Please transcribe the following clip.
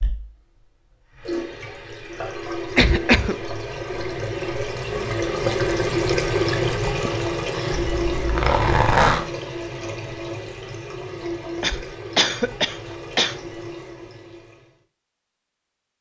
(no speech)